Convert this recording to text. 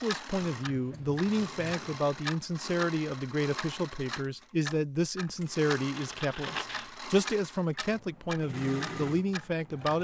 Kepler's point of view, the leading fact about the insincerity of the great official papers is that this insincerity is Kepler's. Just as from a Catholic point of view, the leading fact about